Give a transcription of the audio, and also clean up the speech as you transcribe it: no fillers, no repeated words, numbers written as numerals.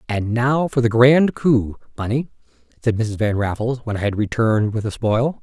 "And now for the grand coup, Bunny," said Mrs. Van Raffles, when I had returned with the spoil.